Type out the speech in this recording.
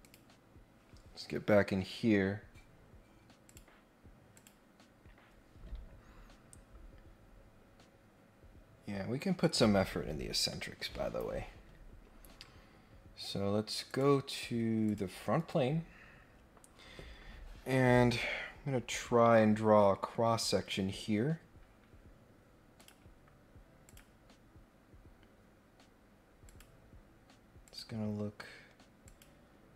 Let's get back in here. Yeah, we can put some effort in the eccentrics, by the way. So let's go to the front plane. And I'm going to try and draw a cross section here. It's going to look